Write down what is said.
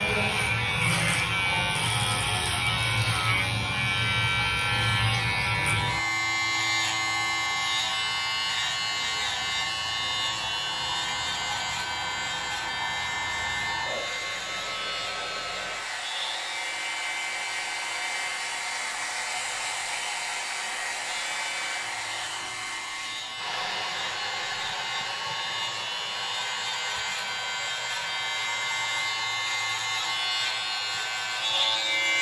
(no speech)